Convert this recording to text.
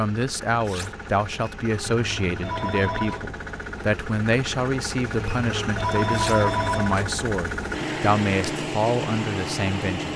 From this hour thou shalt be associated to their people, that when they shall receive the punishment they deserve from my sword, thou mayest fall under the same vengeance.